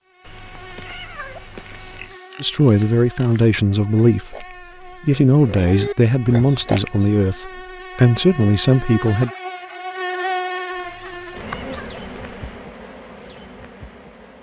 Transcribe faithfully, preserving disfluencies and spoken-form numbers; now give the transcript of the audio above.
destroy the very foundations of belief. Yet in old days there had been monsters on the earth, and certainly some people had